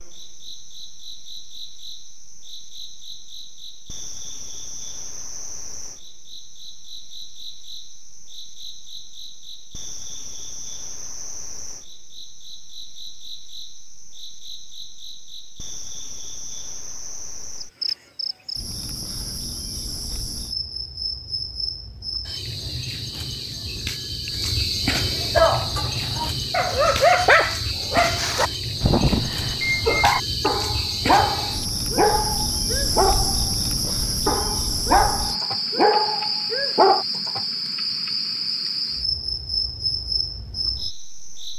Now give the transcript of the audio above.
(no speech)